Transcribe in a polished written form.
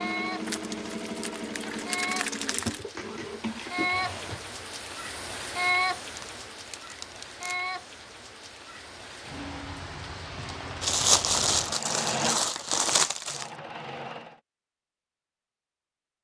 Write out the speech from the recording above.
(no speech)